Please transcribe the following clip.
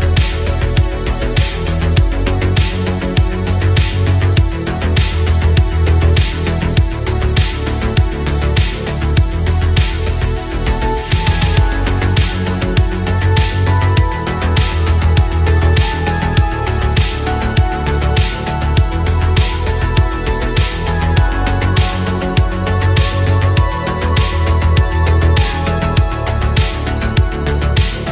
(no speech)